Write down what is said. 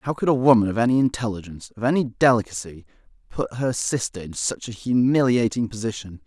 How could a woman of any intelligence, of any delicacy, put her sister in such a humiliating position?